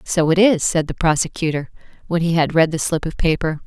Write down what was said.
"So it is," said the prosecutor, when he had read the slip of paper.